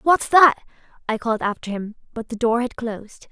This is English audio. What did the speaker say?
"What's that?" I called after him, but the door had closed.